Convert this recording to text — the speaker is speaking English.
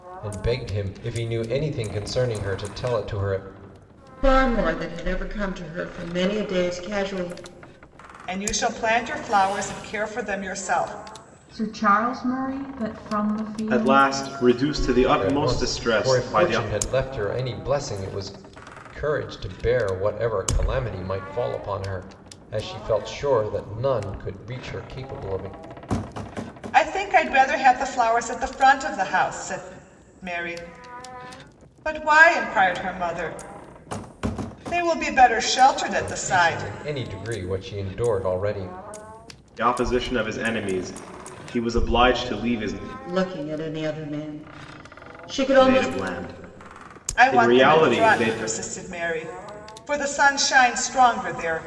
and begged him, if he knew anything concerning her, to tell it to her. Far more than had ever come to her from many a day's casual. And you shall plant your flowers and care for them yourself. Sir Charles Murray, but from the field. At last, reduced to the utmost distress by the had left her any blessing, it was courage to bear whatever calamity might fall upon her, as she felt sure that none could reach her capable of it. I think I'd rather have the flowers at the front of the house, said Mary. But why? Inquired her mother. They will be better sheltered at the side. In any degree what she endured already. The opposition of his enemies, he was obliged to leave his looking at any other man. She could almost native land. I want them in front, persisted Mary, for the sun shines stronger there.